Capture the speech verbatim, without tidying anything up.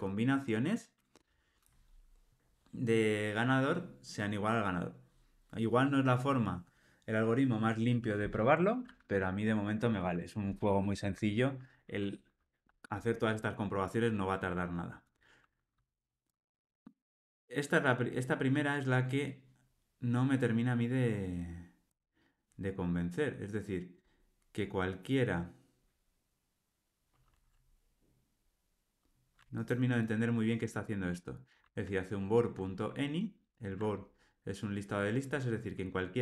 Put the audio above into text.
combinaciones de ganador sean igual al ganador. Igual no es la forma, el algoritmo más limpio de probarlo, pero a mí de momento me vale. Es un juego muy sencillo. El hacer todas estas comprobaciones no va a tardar nada. Esta, es la, esta primera es la que no me termina a mí de, de convencer. Es decir, que cualquiera... No termino de entender muy bien qué está haciendo esto. Es decir, hace un board.any. El board es un listado de listas, es decir, que en cualquier